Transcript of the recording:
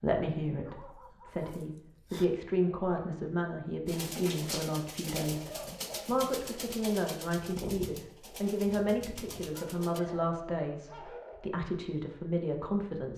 "Let me hear it," said he, with the extreme quietness of manner he had been assuming for the last few days. Margaret was sitting alone, writing to Edith, and giving her many particulars of her mother's last days. The attitude of familiar confidence